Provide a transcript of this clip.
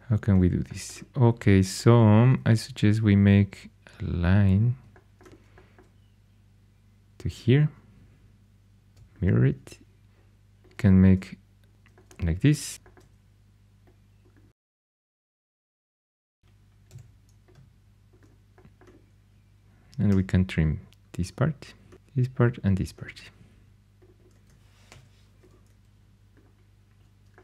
How can we do this? Okay, so I suggest we make a line to here, mirror it, can make like this. And we can trim this part, and this part.